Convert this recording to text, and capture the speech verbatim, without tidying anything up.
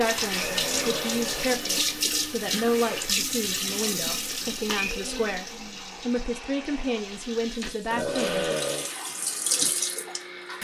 dark lantern, which he used carefully, so that no light could be seen from the window looking onto the square, and with his three companions he went into the back room.